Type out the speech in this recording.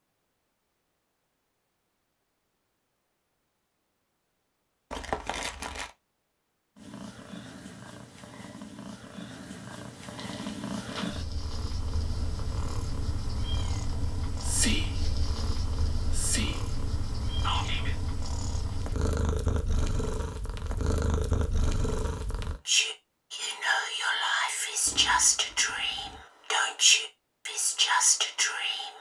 Just a dream, don't you? It's just a dream.